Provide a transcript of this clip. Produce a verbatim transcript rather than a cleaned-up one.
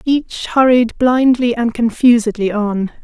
Each hurried blindly and confusedly on,